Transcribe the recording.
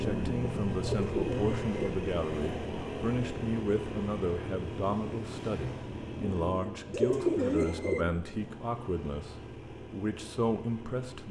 Projecting from the central portion of the gallery, furnished me with another hebdomadal study in large gilt letters of antique awkwardness, which so impressed